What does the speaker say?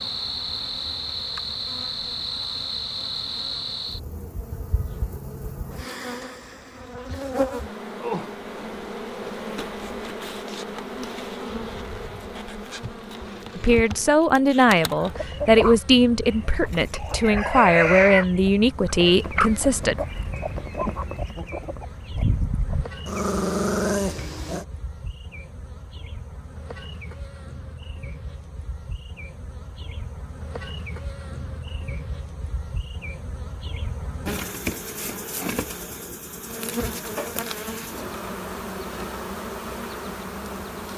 Appeared so undeniable that it was deemed impertinent to inquire wherein the uniquity consisted.